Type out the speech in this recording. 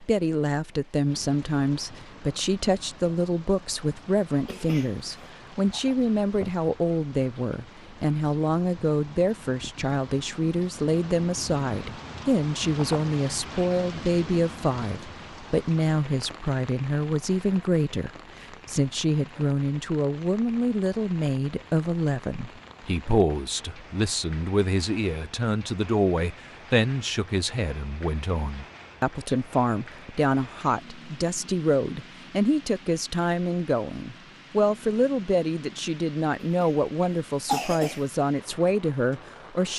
Betty laughed at them sometimes, but she touched the little books with reverent fingers. When she remembered how old they were, and how long ago their first childish readers laid them aside. Then she was only a spoiled baby of 5, but now his pride in her was even greater, since she had grown into a womanly little maid of 11. He paused, listened with his ear turned to the doorway, then shook his head and went on. Appleton Farm, down a hot, dusty road, and he took his time in going. Well, for little Betty, that she did not know what wonderful surprise was on its way to her, or